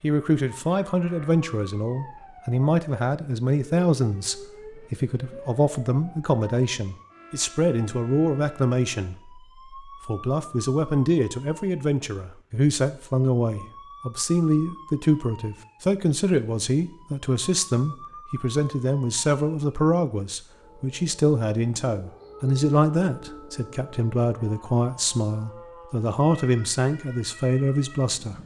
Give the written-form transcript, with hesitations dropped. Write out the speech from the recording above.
He recruited 500 adventurers in all, and he might have had as many thousands if he could have offered them accommodation. It spread into a roar of acclamation, for bluff is a weapon dear to every adventurer. Cahusac flung away, obscenely vituperative. So considerate was he, that to assist them, he presented them with several of the piraguas, which he still had in tow. "And is it like that?" said Captain Blood with a quiet smile, though the heart of him sank at this failure of his bluster.